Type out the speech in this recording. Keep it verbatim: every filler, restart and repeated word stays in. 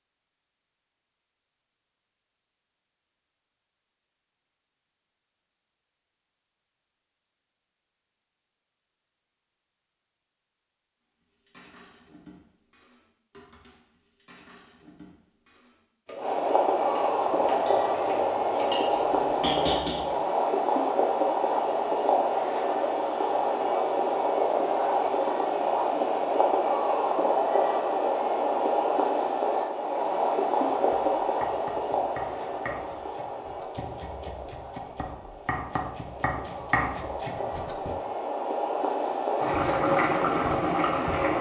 (no speech)